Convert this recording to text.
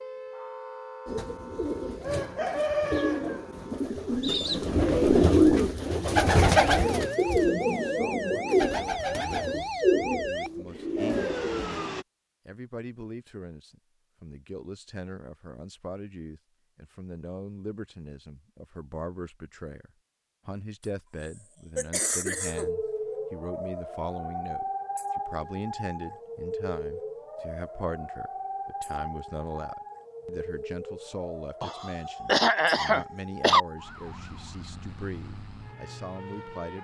Everybody believed her innocent, from the guiltless tenor of her unspotted youth and from the known libertinism of her barbarous betrayer. Upon his deathbed, with an unsteady hand, he wrote me the following note. He probably intended, in time, to have pardoned her, but time was not allowed. That her gentle soul left its mansion, and not many hours ere she ceased to breathe. I solemnly plighted